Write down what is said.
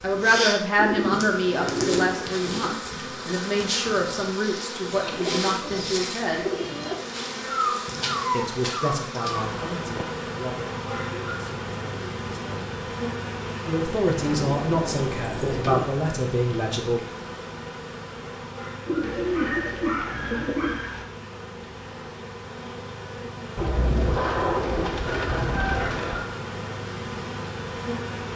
I would rather have had him under me up to the last 3 months, and have made sure of some roots to what was knocked into his head. It would gratify my vanity, rather than my feelings. The authorities are not so careful about the letter being legible.